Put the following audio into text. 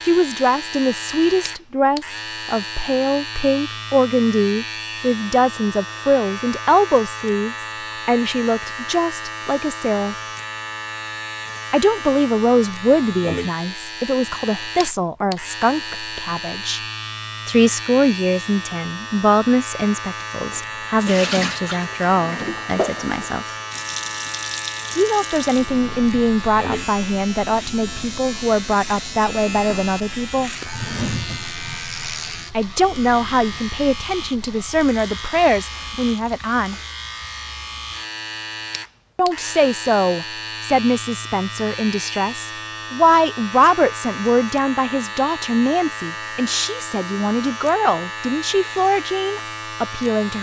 She was dressed in the sweetest dress of pale pink organdy with dozens of frills and elbow sleeves, and she looked just like a seraph. I don't believe a rose would be as nice if it was called a thistle or a skunk cabbage. 80 years and 10, baldness and spectacles have their advantages after all, I said to myself. Do you know if there's anything in being brought up by hand that ought to make people who are brought up that way better than other people? I don't know how you can pay attention to the sermon or the prayers when you have it on. Don't say so, said Mrs. Spencer in distress. Why, Robert sent word down by his daughter Nancy, and she said you wanted a girl, didn't she, Flora Jane? Appealing to